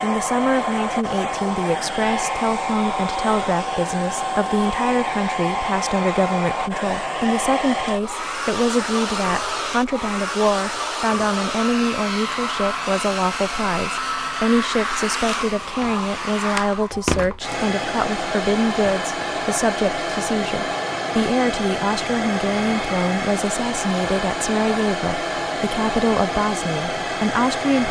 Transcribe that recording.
In the summer of 1918, the express, telephone, and telegraph business of the entire country passed under government control. In the second place, it was agreed that contraband of war found on an enemy or neutral ship was a lawful prize. Any ship suspected of carrying it was liable to search, and if caught with forbidden goods, was subject to seizure. The heir to the Austro-Hungarian throne was assassinated at Sarajevo, the capital of Bosnia. An Austrian